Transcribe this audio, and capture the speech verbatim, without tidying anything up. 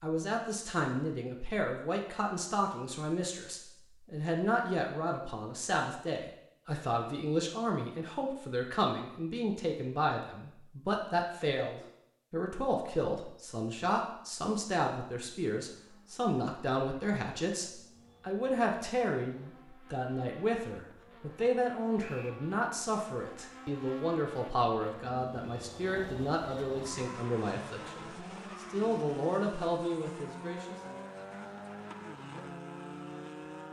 I was at this time knitting a pair of white cotton stockings for my mistress, and had not yet wrought upon a Sabbath day. I thought of the English army, and hoped for their coming and being taken by them, but that failed. There were twelve killed, some shot, some stabbed with their spears, some knocked down with their hatchets. I would have tarried that night with her, but they that owned her would not suffer it. Be the wonderful power of God that my spirit did not utterly sink under my affliction. Still the Lord upheld me with his gracious